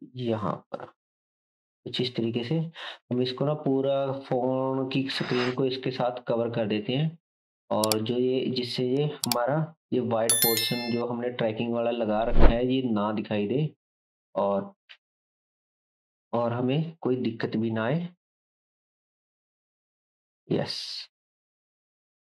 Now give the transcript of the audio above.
यहाँ पर कुछ इस तरीके से हम इसको ना पूरा फ़ोन की स्क्रीन को इसके साथ कवर कर देते हैं और जो ये जिससे ये हमारा ये वाइट पोर्शन जो हमने ट्रैकिंग वाला लगा रखा है ये ना दिखाई दे और हमें कोई दिक्कत भी ना आए। यस,